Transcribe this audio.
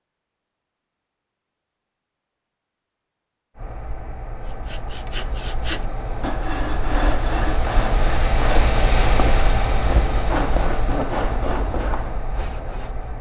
(no speech)